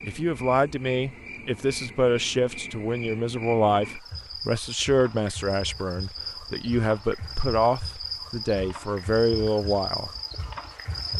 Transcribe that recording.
If you have lied to me, if this is but a shift to win your miserable life, rest assured, Master Ashburn, that you have but put off the day for a very little while.